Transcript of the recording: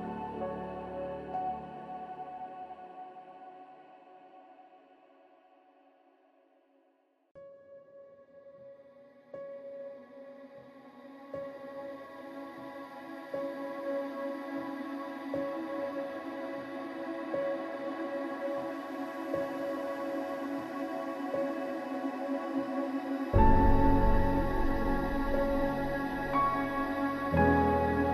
(no speech)